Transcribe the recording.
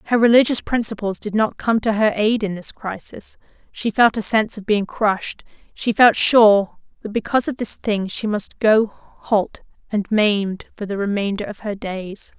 Her religious principles did not come to her aid in this crisis. She felt a sense of being crushed. She felt sure that because of this thing she must go halt and maimed for the remainder of her days.